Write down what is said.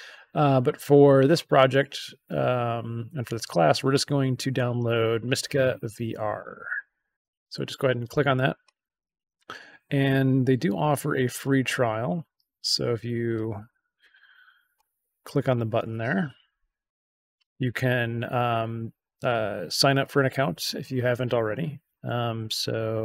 But for this project and for this class, we're just going to download Mystica VR. So just go ahead and click on that. And they do offer a free trial. So if you click on the button there, you can sign up for an account if you haven't already. So